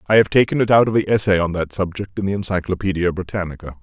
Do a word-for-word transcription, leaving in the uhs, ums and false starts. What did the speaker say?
I have taken it out of the essay on that subject in the Encyclopedia Britannica.